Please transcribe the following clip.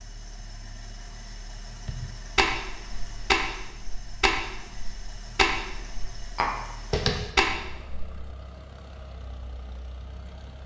(no speech)